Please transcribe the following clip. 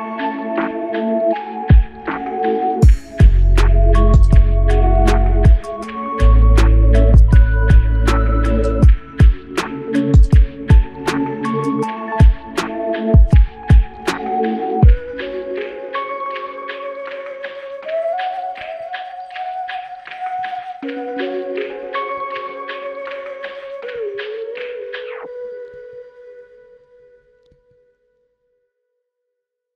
(no speech)